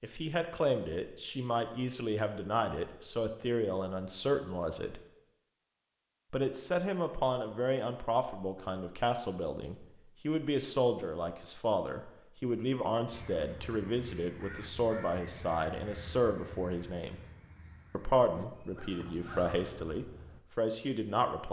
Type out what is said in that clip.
If he had claimed it, she might easily have denied it, so ethereal and uncertain was it. But it set him upon a very unprofitable kind of castle-building. He would be a soldier like his father. He would leave Arnstead to revisit it with the sword by his side and a Sir before his name. "Your pardon," repeated Euphra hastily, for as Hugh did not reply,